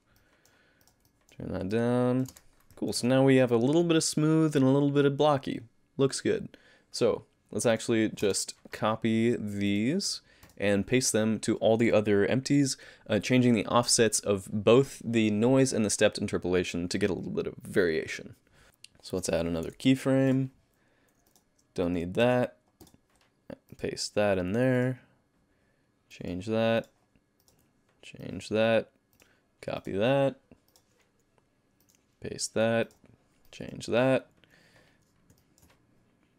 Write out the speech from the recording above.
Turn that down. Cool, so now we have a little bit of smooth and a little bit of blocky. Looks good. So let's actually just copy these and paste them to all the other empties, changing the offsets of both the noise and the stepped interpolation to get a little bit of variation. So let's add another keyframe. Don't need that. Paste that in there. Change that. Change that. Copy that. Paste that. Change that.